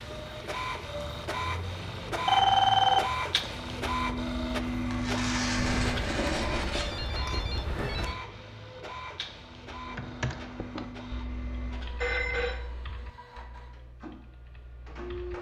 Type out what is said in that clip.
(no speech)